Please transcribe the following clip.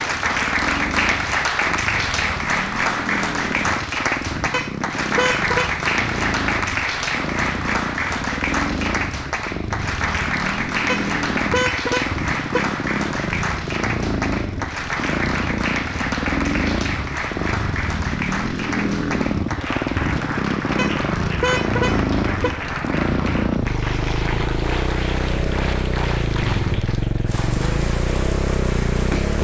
(no speech)